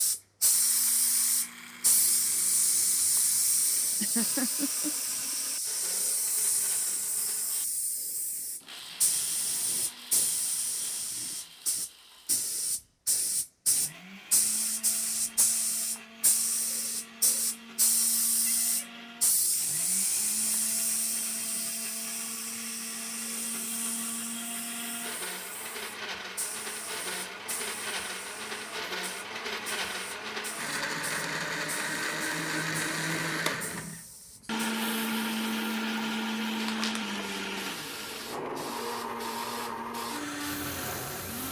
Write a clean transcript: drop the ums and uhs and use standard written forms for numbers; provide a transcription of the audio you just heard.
(no speech)